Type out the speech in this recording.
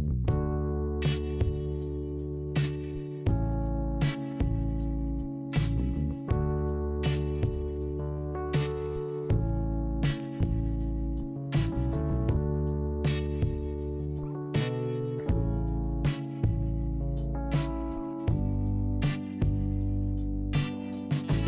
(no speech)